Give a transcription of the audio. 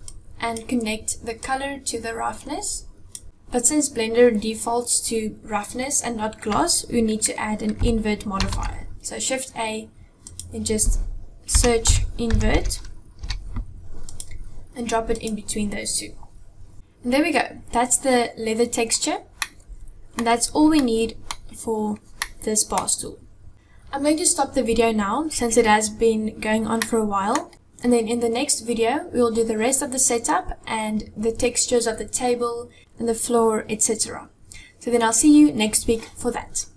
and connect the color to the roughness. But since Blender defaults to roughness and not gloss, we need to add an invert modifier. So Shift A and just search invert and drop it in between those two. And there we go. That's the leather texture. And that's all we need for this pass tool. I'm going to stop the video now since it has been going on for a while. And then in the next video, we'll do the rest of the setup and the textures of the table and the floor, etc. So then I'll see you next week for that.